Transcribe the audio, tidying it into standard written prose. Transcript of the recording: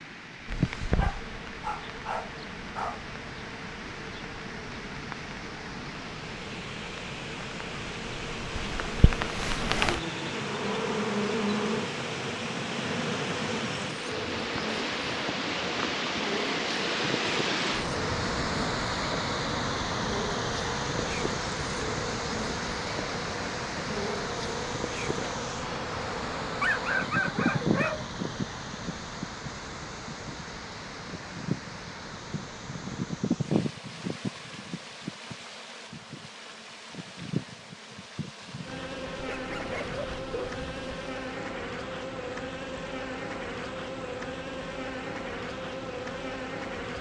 (no speech)